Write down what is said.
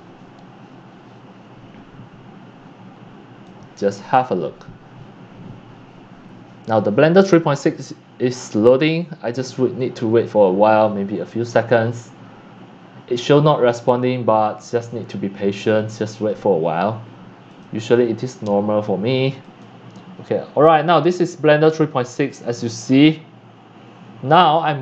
Just have a look. Now the Blender 3.6 is loading. I just need to wait for a while, maybe a few seconds. It shows not responding, but just need to be patient, just wait for a while. Usually it is normal for me. Okay, alright, now this is Blender 3.6 as you see. Now I'm